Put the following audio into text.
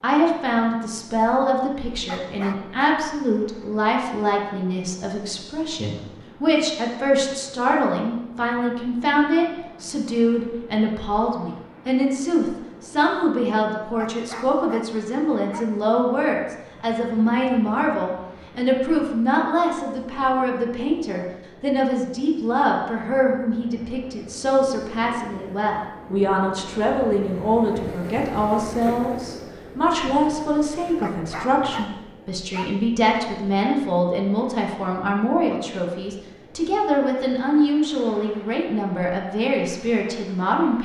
I have found the spell of the picture in an absolute lifelikeliness of expression, which, at first startling, finally confounded, subdued, and appalled me. And in sooth, some who beheld the portrait spoke of its resemblance in low words, as of a mighty marvel, and a proof not less of the power of the painter than of his deep love for her whom he depicted so surpassingly well. We are not traveling in order to forget ourselves, much less for the sake of instruction. Bestrewn and bedecked with manifold and multiform armorial trophies, together with an unusually great number of very spirited modern